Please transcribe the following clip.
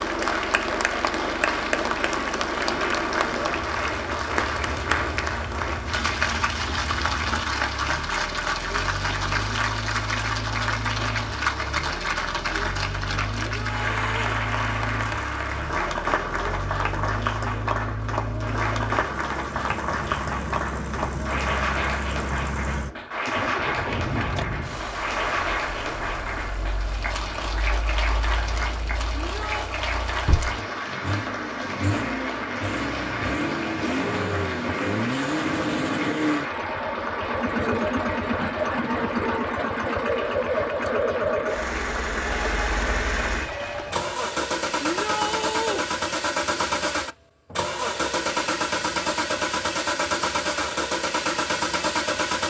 (no speech)